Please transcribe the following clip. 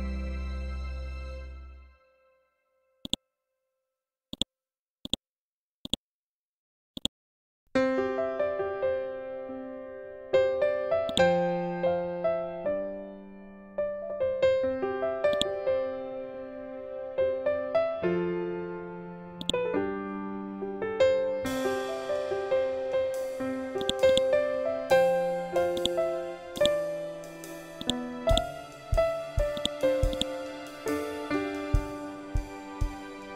(no speech)